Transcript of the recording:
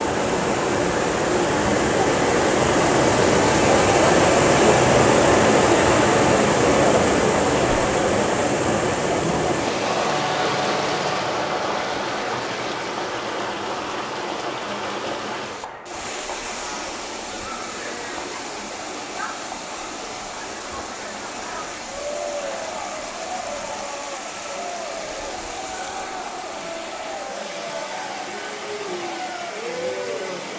(no speech)